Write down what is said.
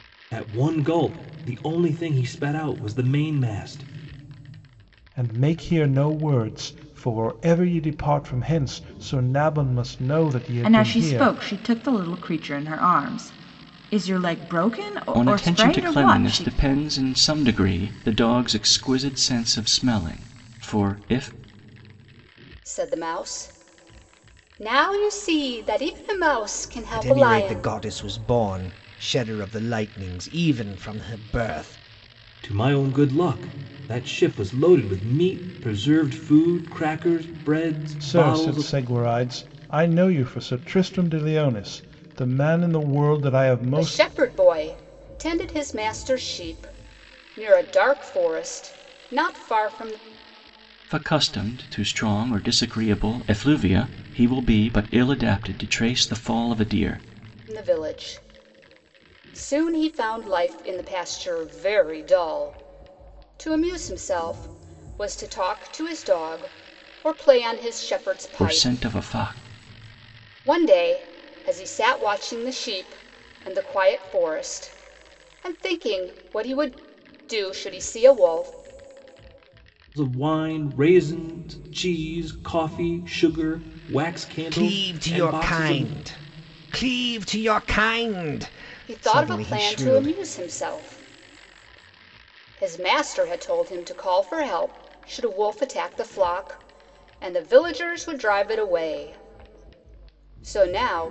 At one gulp, the only thing he spat out was the mainmast. And make here no words, for ever ye depart from hence, Sir Nabon must know that ye have been here. And as she spoke, she took the little creature in her arms. Is your leg broken, or sprained, or what? Attention to cleanliness depends in some degree the dog's exquisite sense of smelling. For if... said the mouse. Now you see that even a mouse can help a lion. At any rate, the goddess was born, shedder of the lightnings, even from her birth. To my own good luck, that ship was loaded with meat, preserved food, crackers, breads, Sir, said Segwarides, I know you for Sir Tristram de Lyonesse, the man in the world that I have most... The shepherd boy tended his master's sheep near a dark forest, not far from... If accustomed to strong or disagreeable effluvia, he will be but ill adapted to trace the fall of a deer. In the village. Soon he found life in the pasture very dull. To amuse himself was to talk to his dog or play on his shepherd's pipe. Or scent of a fox. One day, as he sat watching the sheep and the quiet forest, and thinking what he would do should he see a wolf, of wine, raisins, cheese, coffee, sugar, wax candles, cleave to your kind. Cleave to your kind. He thought of a plan to amuse himself. His master had told him to call for help should a wolf attack the flock, and the villagers would drive it away. So now